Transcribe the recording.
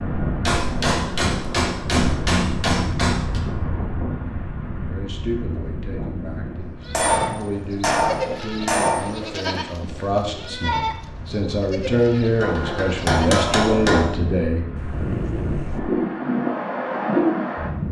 Very stupidly taken back to heavily duty of frost snow. Since our return here, and especially yesterday and today,